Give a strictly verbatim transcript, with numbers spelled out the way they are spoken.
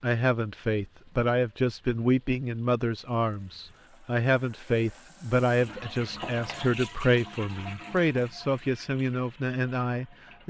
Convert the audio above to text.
I haven't faith, but I have just been weeping in Mother's arms. I haven't faith, but I have just asked her to pray for me. Afraid of Sofya Semyonovna and I.